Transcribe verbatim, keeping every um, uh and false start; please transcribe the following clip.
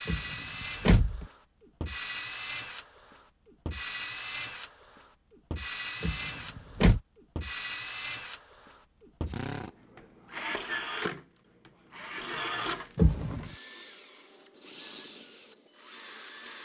(no speech)